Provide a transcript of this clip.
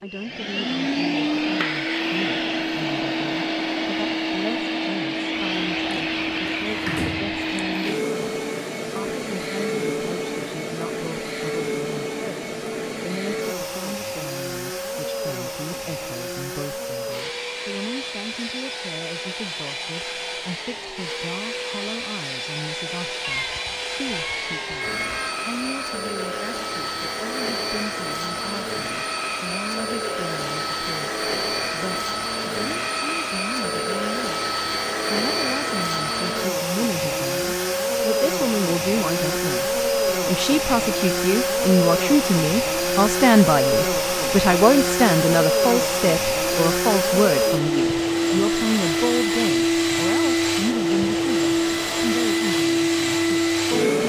I don't believe in sank into a chair as if exhausted, and fixed his dark, hollow eyes on Mrs. Austin. "See," he said, "I knew to you in gratitude for all you've been to me in Austin, and all of his feelings appeared. But don't seem to know that you know. I never was a man since this woman has died. What this woman will do, I don't know. If she prosecutes you, and you are true to me, I'll stand by you. But I won't stand another false step or a false word from you. You're playing a bold game, or else you will win the field. And very easily,